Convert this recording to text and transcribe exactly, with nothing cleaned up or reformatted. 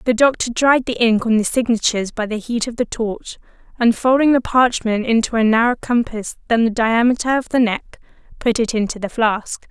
The doctor dried the ink on the signatures by the heat of the torch, unfolding the parchment into a narrow compass than the diameter of the neck, put it into the flask.